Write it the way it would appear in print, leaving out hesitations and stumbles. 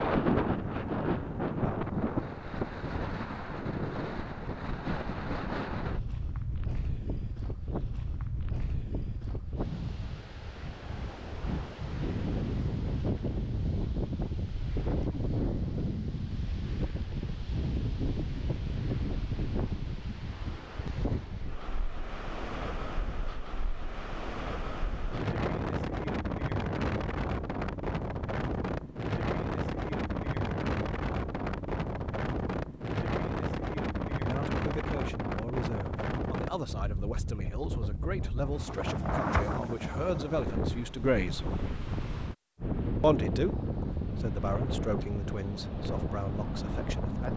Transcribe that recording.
The Antarctica Vacation War Reserve. On the other side of the westerly hills was a great level stretch of country on which herds of elephants used to graze. "Wanted to," said the Baron, stroking the twins' soft brown locks affectionately.